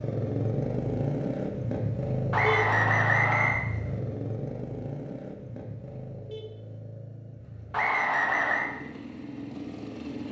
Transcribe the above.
(no speech)